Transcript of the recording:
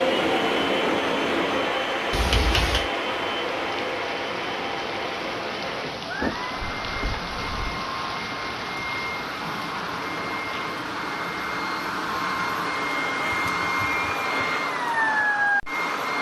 (no speech)